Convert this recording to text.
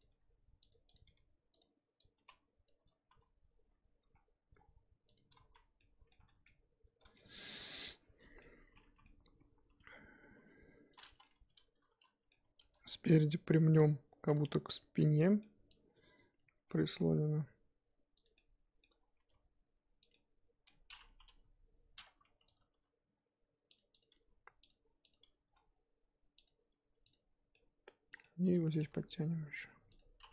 Спереди примнем, как будто к спине прислонено. И вот здесь подтянем еще.